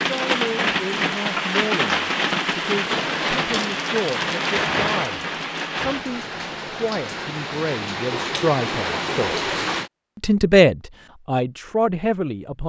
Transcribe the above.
Solomon in half mourning because heaven thought it would die. Something quiet and grey was striking his thoughts. Into bed, I trod heavily upon